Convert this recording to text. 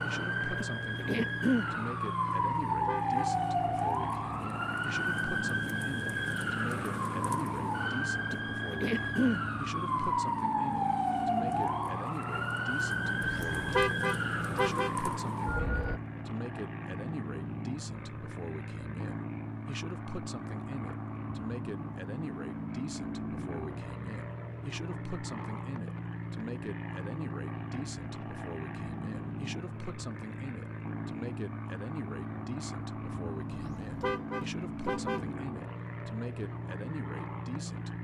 should have put something in there to make it, at any rate, decent before we came in. He should have put something in it to make it, at any rate, decent before we came in. He should have put something in it to make it, at any rate, decent before we came in. He should have put something in it to make it, at any rate, decent before we came in. He should have put something in it to make it, at any rate, decent before we came in. He should have put something in it to make it, at any rate, decent before we came in. He should have put something in it to make it, at any rate, decent before we came in. He should have put something in it to make it, at any rate, decent